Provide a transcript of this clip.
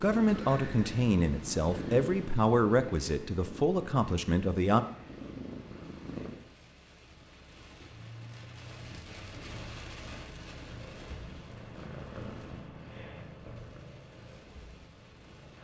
Government ought to contain in itself every power requisite to the full accomplishment of the